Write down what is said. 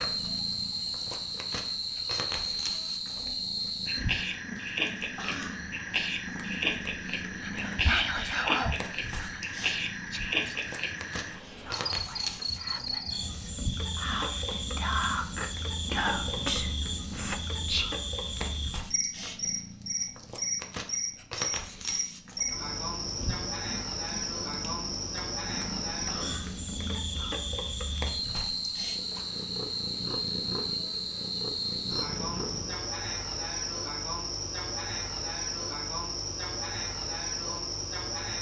(no speech)